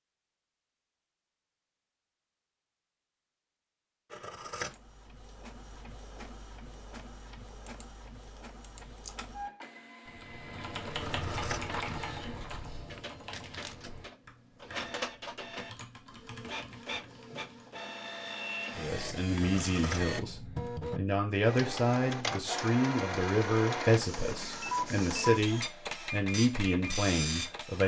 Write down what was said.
Nemesian hills, and on the other side, the stream of the river Besipus, and the city and Nepean plain of